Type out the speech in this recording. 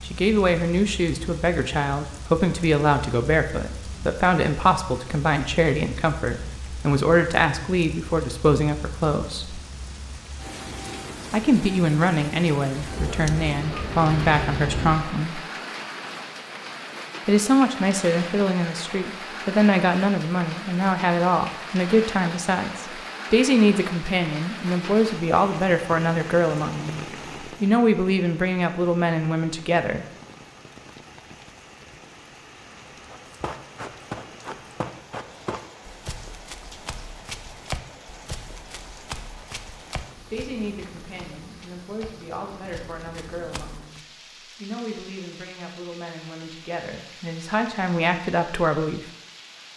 She gave away her new shoes to a beggar child, hoping to be allowed to go barefoot, but found it impossible to combine charity and comfort, and was ordered to ask leave before disposing of her clothes. "I can beat you in running anyway," returned Nan, falling back on her strong point. "It is so much nicer than fiddling in the street, but then I got none of the money, and now I have it all, and a good time besides. Daisy needs a companion, and the boys would be all the better for another girl among them. You know we believe in bringing up little men and women together." Daisy needs a companion, and the boys would be all the better for another girl among them. You know we believe in bringing up little men and women together, and it is high time we acted up to our belief.